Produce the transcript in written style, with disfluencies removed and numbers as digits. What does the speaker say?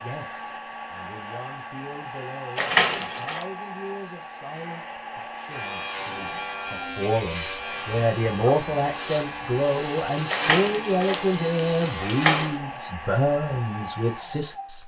Yes, and in one field below, 1,000 years of silence have fallen, where the immortal accents glow, and still the eloquent air breathes, burns with